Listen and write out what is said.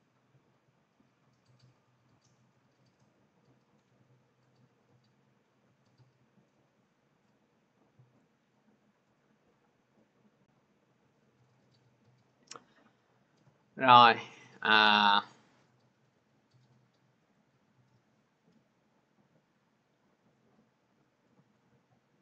Rồi,